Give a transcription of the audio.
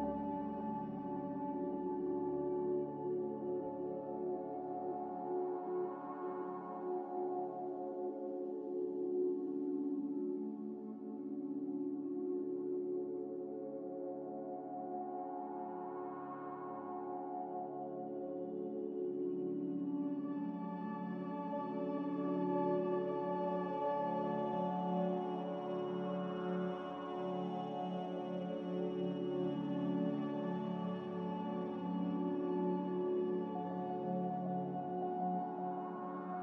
(no speech)